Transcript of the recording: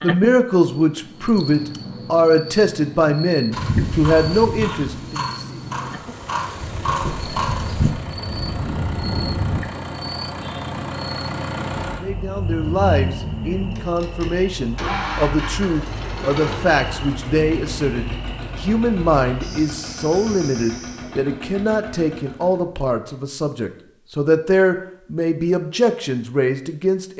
The miracles which prove it are attested by men who have no interest in seeing. Lay down their lives in confirmation of the truth of the facts which they asserted. Human mind is so limited that it cannot take in all the parts of a subject, so that there may be objections raised against